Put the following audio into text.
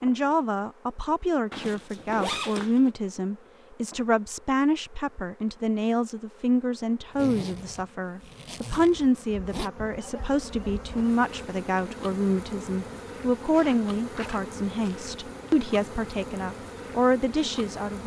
In Java, a popular cure for gout or rheumatism is to rub Spanish pepper into the nails of the fingers and toes of the sufferer. The pungency of the pepper is supposed to be too much for the gout or rheumatism, who accordingly departs in haste. Food he has partaken of, or the dishes out of